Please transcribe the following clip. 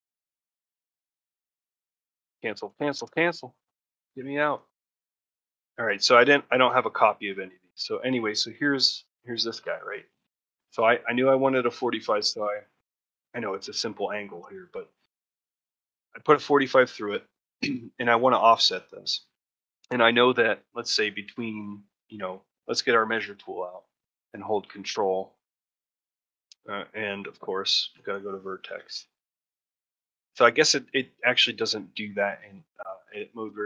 Cancel, cancel, cancel. Get me out. All right, so I don't have a copy of any of these. So anyway, so here's this guy, right? So I knew I wanted a 45, so I know it's a simple angle here, but I put a 45 through it, and I want to offset this. And I know that, let's say between, let's get our measure tool out and hold Control. And of course, we've got to go to Vertex. So I guess it actually doesn't do that in edit mode very